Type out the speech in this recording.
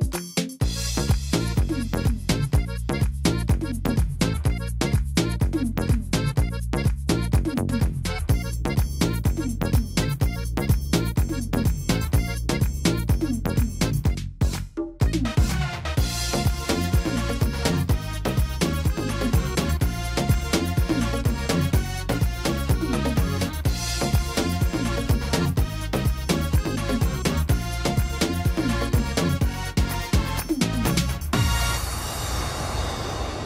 (no speech)